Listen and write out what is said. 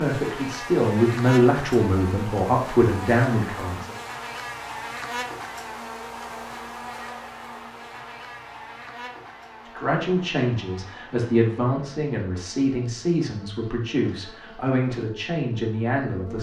Perfectly still, with no lateral movement or upward and downward currents. Gradual changes as the advancing and receding seasons were produced owing to the change in the angle of the